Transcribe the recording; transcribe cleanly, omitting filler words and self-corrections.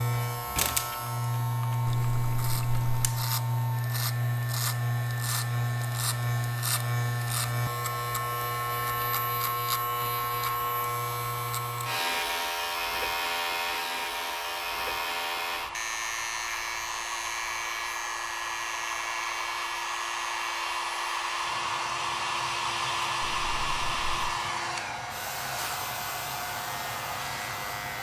(no speech)